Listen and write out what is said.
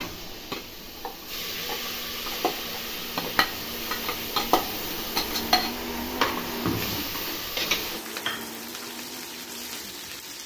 (no speech)